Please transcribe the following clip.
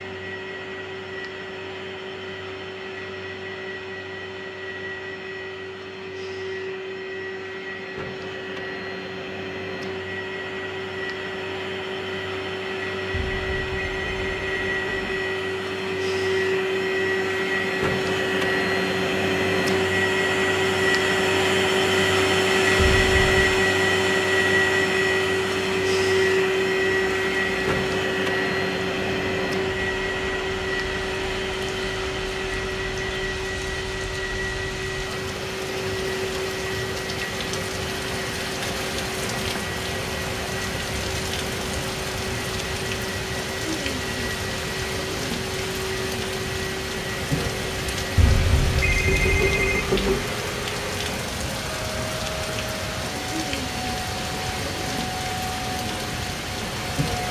(no speech)